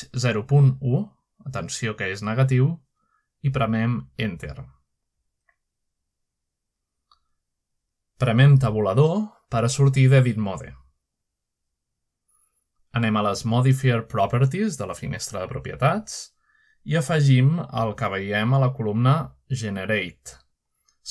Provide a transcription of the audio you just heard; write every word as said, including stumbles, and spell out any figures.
zero punt u, atenció que és negatiu, i premem Enter. Premem tabulador per a sortir d'Edit Mode. Anem a les Modifier Properties de la finestra de propietats i afegim el que veiem a la columna Generate.